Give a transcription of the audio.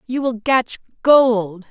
You will catch cold.